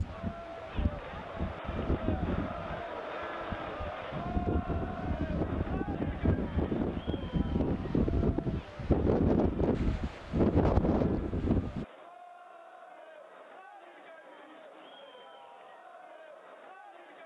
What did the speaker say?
(no speech)